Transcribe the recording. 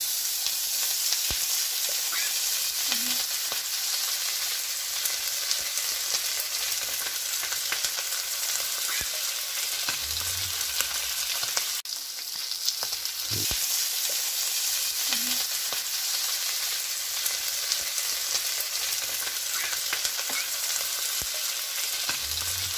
(no speech)